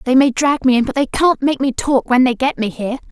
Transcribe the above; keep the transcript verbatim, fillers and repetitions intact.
They may drag me in, but they can't make me talk when they get me here.